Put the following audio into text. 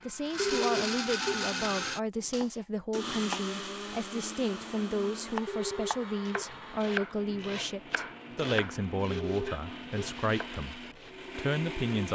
The saints who are alluded to above are the saints of the whole country, as distinct from those who for special deeds are locally worshipped. The legs in boiling water, then scrape them. Turn the pinions